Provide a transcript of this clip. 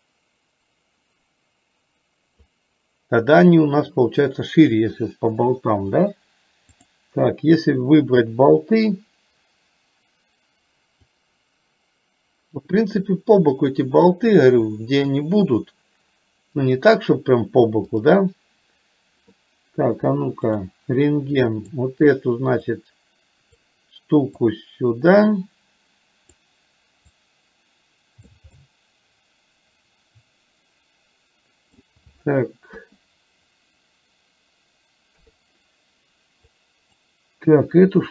Тогда они у нас получаются шире, если по болтам, да? Так, если выбрать болты, в принципе, по боку эти болты, говорю, где они будут. Ну, не так, чтобы прям по боку, да? Так, а ну-ка, рентген. Вот эту, значит, штуку сюда. Так. Так, эту